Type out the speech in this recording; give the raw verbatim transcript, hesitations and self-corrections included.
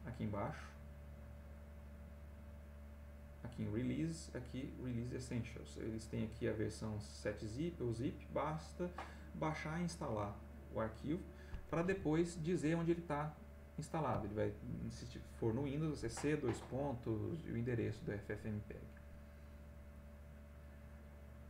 aqui embaixo, aqui em Release, aqui Release Essentials. Eles têm aqui a versão sete zip ou zip, basta baixar e instalar o arquivo para depois dizer onde ele está instalado. Ele vai, se for no Windows, é C, dois pontos e o endereço do F F mpeg.